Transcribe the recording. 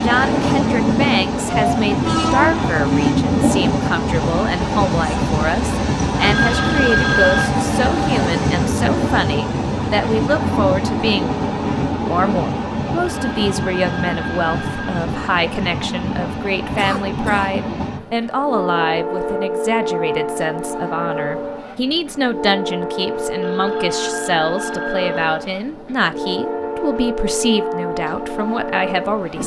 John Kendrick Banks has made the darker regions seem comfortable and home-like for us, and has created ghosts so human and so funny that we look forward to being more. Most of these were young men of wealth, of high connection, of great family pride, and all alive with an exaggerated sense of honor. He needs no dungeon keeps and monkish cells to play about in, not he. It will be perceived, no doubt, from what I have already